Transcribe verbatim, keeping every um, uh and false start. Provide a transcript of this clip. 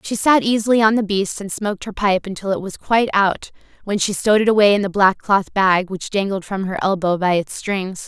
She sat easily on the beast and smoked her pipe until it was quite out, when she stowed it away in the black cloth bag which dangled from her elbow by its strings.